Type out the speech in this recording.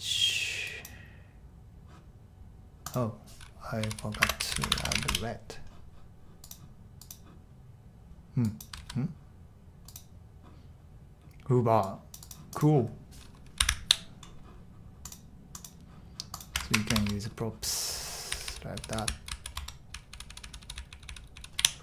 Oh, I forgot to add red. Uber, cool. So you can use props like that.